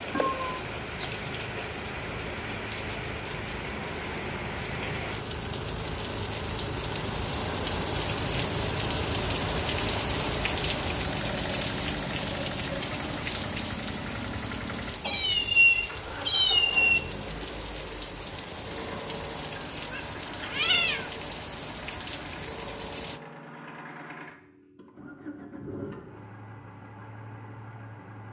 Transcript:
(no speech)